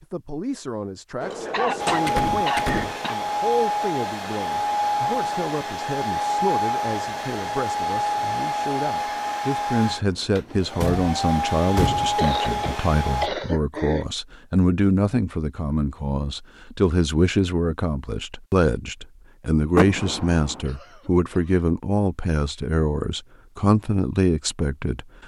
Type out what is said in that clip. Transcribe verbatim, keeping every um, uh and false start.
If the police are on his tracks, they'll spring the plant, and the whole thing will be blown. The horse held up his head and snorted as he came abreast of us, and we showed out. If Prince had set his heart on some childish distinction, a title, or a cross, and would do nothing for the common cause, till his wishes were accomplished, pledged, and the gracious master, who had forgiven all past errors, confidently expected